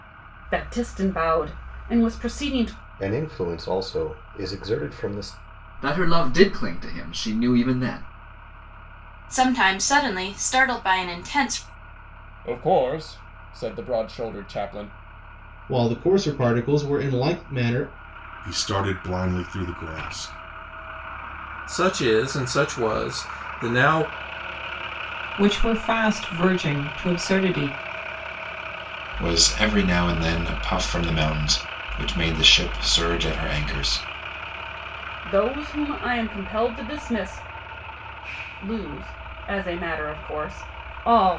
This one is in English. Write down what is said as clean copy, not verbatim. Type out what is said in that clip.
Baptistin bowed, and was proceeding to... An influence also is exerted from this... That her love did cling to him, she knew even then. Sometimes suddenly, startled by an intense... Of course, said the broad-shouldered chaplain. While the coarser particles were in like manner... He started blindly through the grass. Such is, and such was, the now... which were fast verging to absurdity. Was every now and then a puff from the mountains, which made the ship surge at her anchors. Those whom I am compelled to dismiss lose, as a matter of course, all